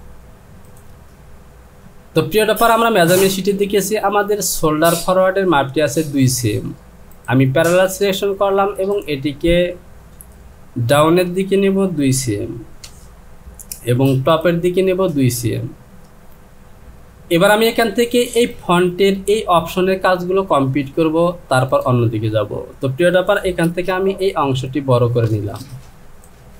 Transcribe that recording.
তো প্রিয় টপার, আমরা মেজারমেন্ট শিটে দেখেছি আমাদের শোল্ডার ফরওয়ার্ডের মাপটি আছে 2 সেম। আমি প্যারালাল সিলেকশন করলাম এবং এটিকে ডাউনের দিকে নেব 2 সেম এবং টপের দিকে নেব 2 সেম। এবার আমি এখান থেকে এই ফন্টের এই অপশনের কাজগুলো কমপ্লিট করব, তারপর অন্যদিকে যাব। তো প্রিয় টপার, এখান থেকে আমি এই অংশটি বড় করে নিলাম।